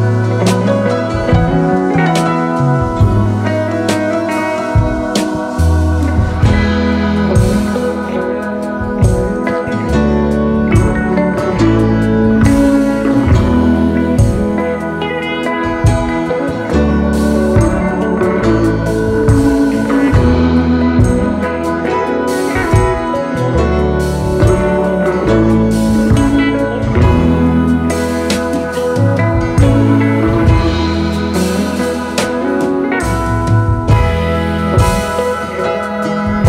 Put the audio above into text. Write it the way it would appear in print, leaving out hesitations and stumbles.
(no speech)